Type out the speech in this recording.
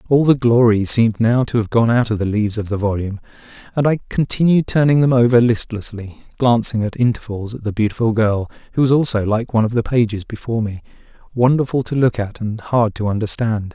All the glory seemed now to have gone out of the leaves of the volume, and I continued turning them over listlessly, glancing at intervals at the beautiful girl, who was also like one of the pages before me, wonderful to look at and hard to understand.